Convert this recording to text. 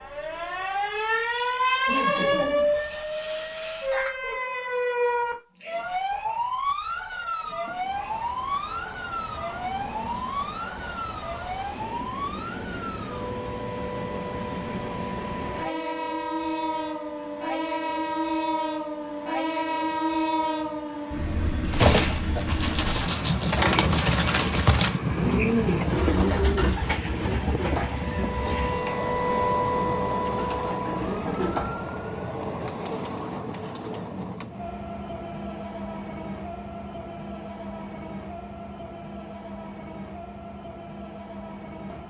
(no speech)